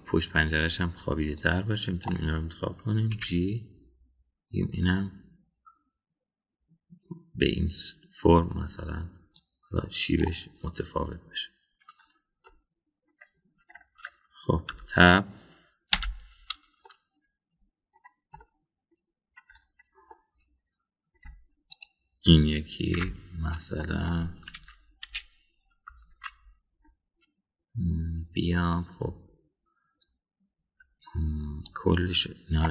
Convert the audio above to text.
پشت پنجره‌اش هم خوابیده تر باشه، میتونیم اینا رو انتخاب کنیم. جی اینم به این فرم مثلا شیبش متفاوت بشه. خب تب این یکی مثلا بیام خب کلش اینا